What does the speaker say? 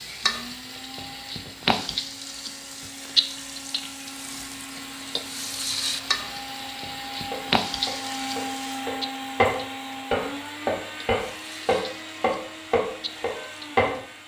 (no speech)